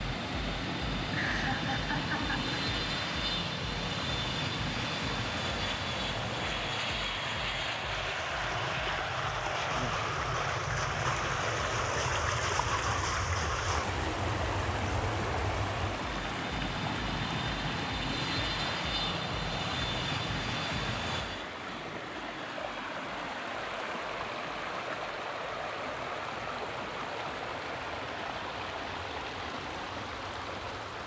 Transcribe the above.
(no speech)